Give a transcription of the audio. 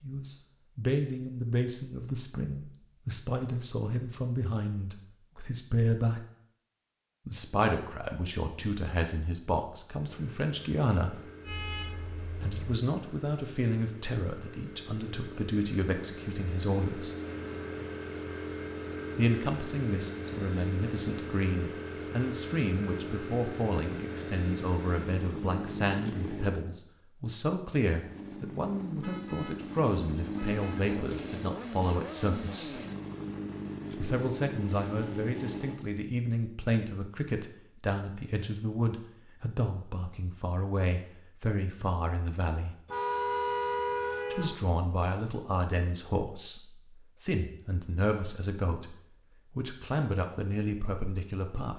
He was bathing in the basin of the spring. The spider saw him from behind, with his bare back. The spider crab which your tutor has in his box comes from French Guiana, and it was not without a feeling of terror that each undertook the duty of executing his orders. The encompassing mists were a magnificent green, and the stream, which before falling extends over a bed of black sand with pebbles, was so clear that one would have thought it frozen if pale vapors did not follow its surface. For several seconds I heard very distinctly the evening plaint of a cricket down at the edge of the wood, a dog barking far away, very far in the valley. It was drawn by a little Ardennes horse, thin and nervous as a goat, which clambered up the nearly perpendicular path.